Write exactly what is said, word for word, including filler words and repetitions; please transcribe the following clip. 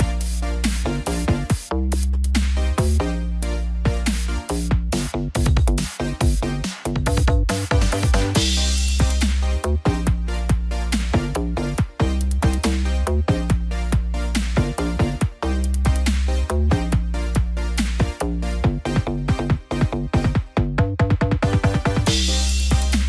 (no speech)